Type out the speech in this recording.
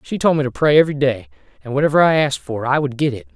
She told me to pray every day, and whatever I asked for, I would get it.